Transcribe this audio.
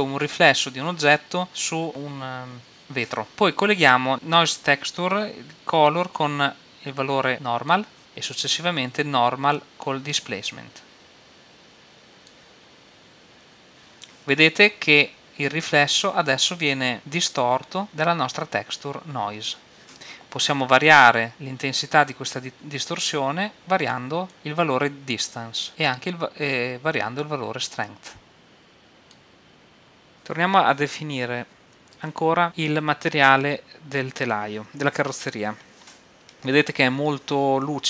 un riflesso di un oggetto su un vetro. Poi colleghiamo Noise Texture Color con il valore Normal e successivamente Normal col Displacement. Vedete che il riflesso adesso viene distorto dalla nostra texture noise. Possiamo variare l'intensità di questa distorsione variando il valore distance e anche variando il valore strength. Torniamo a definire ancora il materiale del telaio, della carrozzeria. Vedete che è molto lucido.